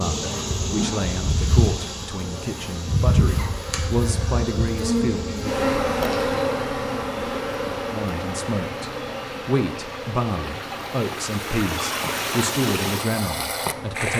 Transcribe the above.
which lay under the court between the kitchen and buttery, was by degrees filled with wine and smoked. Wheat, barley, oats and peas were stored in the granary, and potatoes